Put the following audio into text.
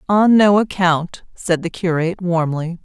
"On no account," said the curate warmly.